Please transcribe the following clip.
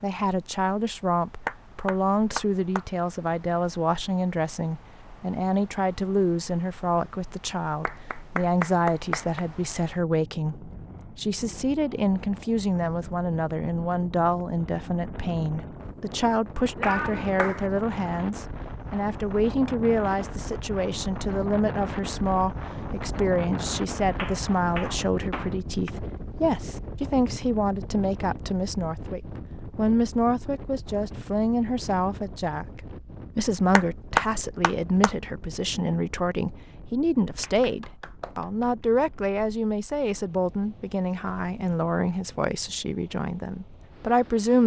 They had a childish romp, prolonged through the details of Idella's washing and dressing, and Annie tried to lose, in her frolic with the child, the anxieties that had beset her waking. She succeeded in confusing them with one another in one dull, indefinite pain. The child pushed back her hair with her little hands, and after waiting to realize the situation to the limit of her small experience, she said with a smile that showed her pretty teeth, "Yes, she thinks he wanted to make up to Miss Northwick, when Miss Northwick was just flinging herself at Jack." Mrs. Munger tacitly admitted her position in retorting, "He needn't have stayed." "Well, not directly, as you may say," said Bolton, beginning high and lowering his voice as she rejoined them. "But I presume